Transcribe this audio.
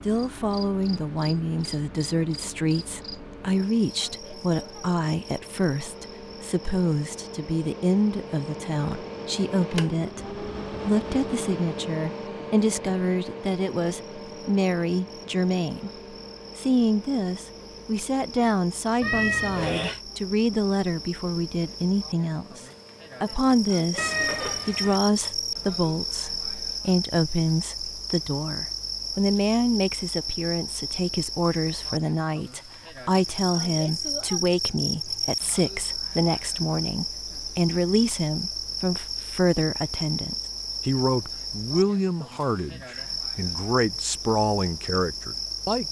Still following the windings of the deserted streets, I reached what I, at first, supposed to be the end of the town. She opened it, looked at the signature, and discovered that it was Mary Germain. Seeing this, we sat down side by side to read the letter before we did anything else. Upon this, he draws the bolts and opens the door. When the man makes his appearance to take his orders for the night, I tell him to wake me at 6 the next morning and release him from further attendance. He wrote William Hardage in great sprawling character. Like